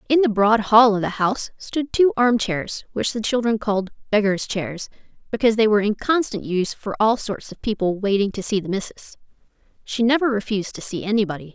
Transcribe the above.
In the broad hall of the house stood 2 armchairs, which the children called beggars' chairs, because they were in constant use for all sorts of people waiting to see the missus. She never refused to see anybody,